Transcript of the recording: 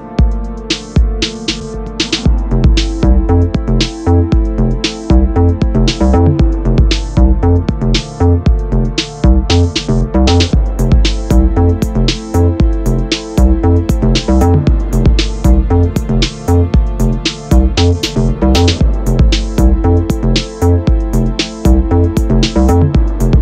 (no speech)